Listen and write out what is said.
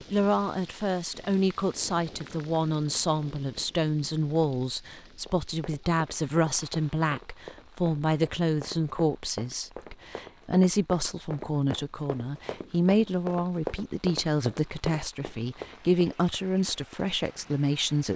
Laurent at first only caught sight of the one ensemble of stones and walls, spotted with dabs of russet and black, formed by the clothes and corpses; and as he bustled from corner to corner, he made Laurent repeat the details of the catastrophe, giving utterance to fresh exclamations